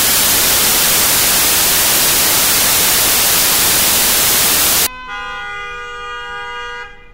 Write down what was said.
(no speech)